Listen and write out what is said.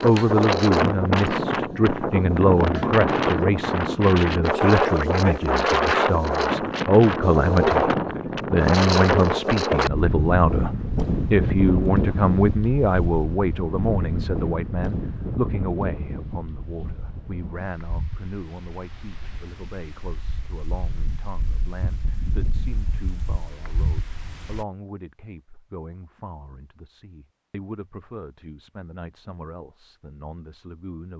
Over the lagoon a mist drifting and low and crept, erasing slowly the glittering images of the stars. Oh, calamity! Then he went on speaking a little louder. "If you want to come with me, I will wait till the morning," said the white man, looking away upon the water. We ran our canoe on the white beach of a little bay close to a long tongue of land that seemed to bar our road, a long wooded cape going far into the sea. I would have preferred to spend the night somewhere else than on this lagoon